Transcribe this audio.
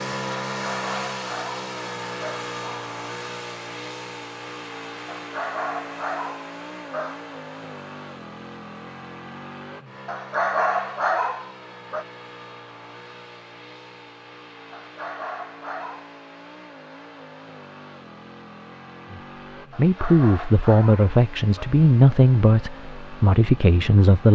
may prove the former affections to be nothing but modifications of the